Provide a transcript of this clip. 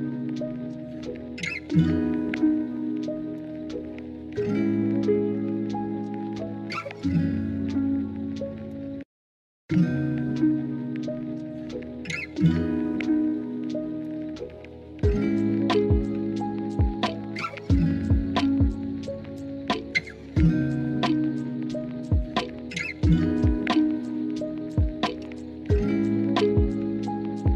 (no speech)